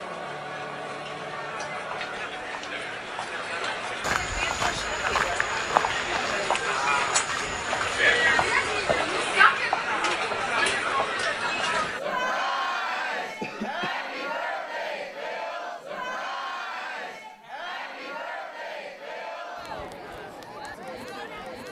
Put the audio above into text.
(no speech)